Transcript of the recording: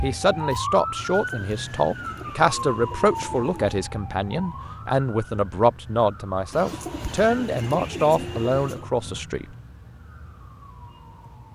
He suddenly stopped short in his talk, cast a reproachful look at his companion, and with an abrupt nod to myself, turned and marched off alone across the street.